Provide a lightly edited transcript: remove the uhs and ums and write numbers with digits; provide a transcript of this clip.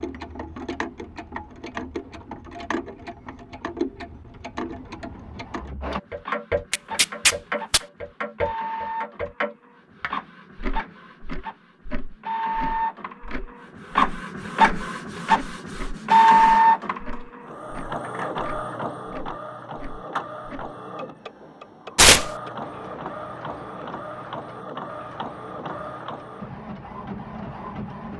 (no speech)